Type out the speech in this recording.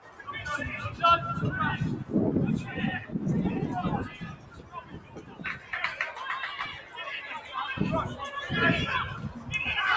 (no speech)